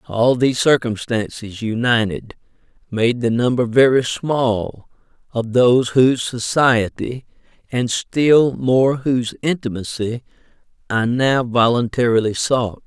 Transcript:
All these circumstances united made the number very small of those whose society, and still more whose intimacy, I now voluntarily sought.